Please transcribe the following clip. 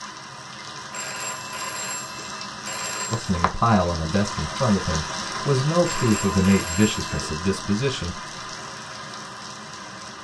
Listening pile on the desk in front of him was no proof of innate viciousness of disposition.